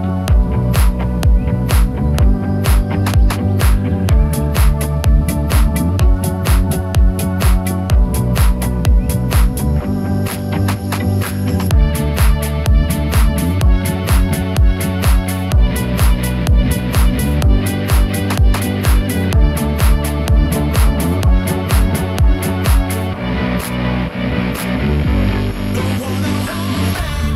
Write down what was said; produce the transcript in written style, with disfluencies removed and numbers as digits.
(no speech)